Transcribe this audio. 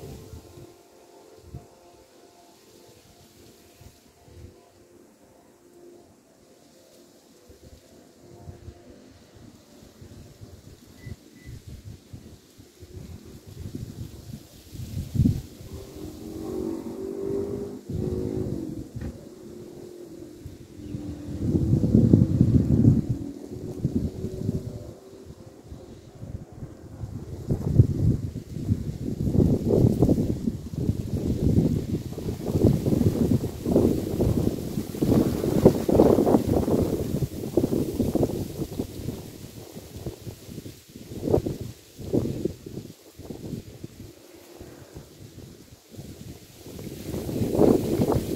(no speech)